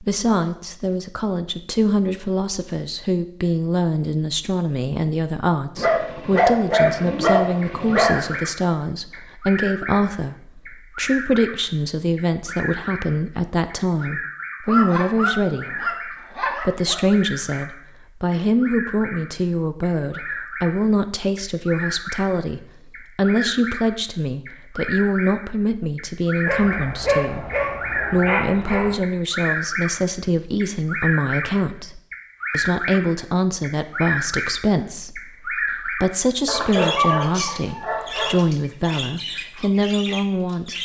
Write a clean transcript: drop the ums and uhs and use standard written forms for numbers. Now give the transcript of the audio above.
Besides, there is a college of 200 philosophers who, being learned in astronomy and the other arts, were diligent in observing the courses of the stars, and gave Arthur true predictions of the events that would happen at that time. Bring whatever is ready. But the stranger said, By him who brought me to your abode, I will not taste of your hospitality, unless you pledge to me that you will not permit me to be an encumbrance to you, nor impose on yourselves the necessity of eating on my account. I was not able to answer that vast expense. But such a spirit of generosity, joined with valor, can never long want